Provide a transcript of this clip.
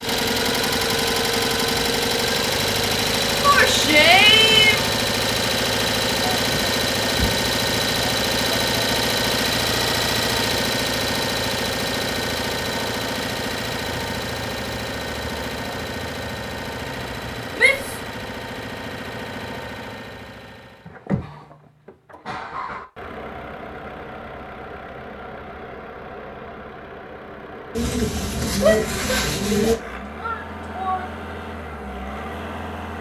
For shame! Miss! What?